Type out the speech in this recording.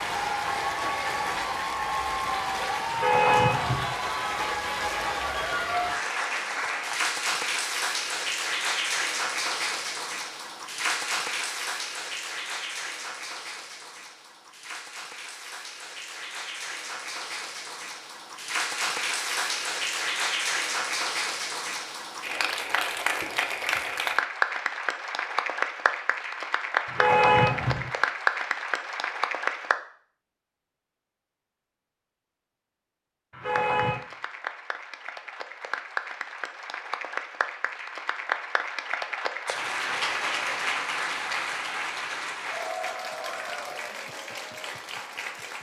(no speech)